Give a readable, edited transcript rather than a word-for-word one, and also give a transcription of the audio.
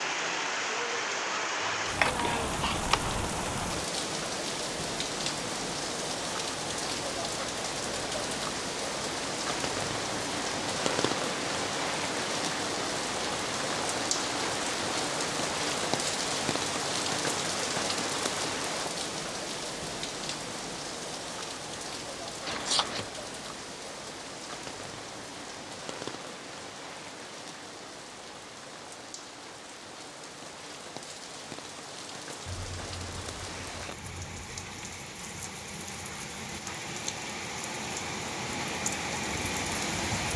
(no speech)